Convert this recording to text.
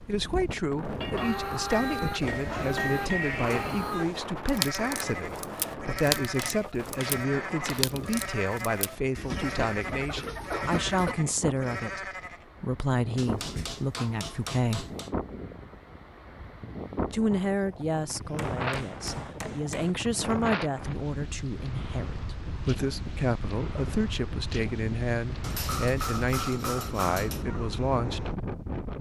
It is quite true that each astounding achievement has been attended by an equally stupendous accident, but that is accepted as a mere incidental detail by the faithful Teutonic nation. I shall consider of it, replied he, looking at Fouquet. To inherit, yes, Colbert, yes. He is anxious for my death in order to inherit. With this capital, a third ship was taken in hand, and in 1905 it was launched.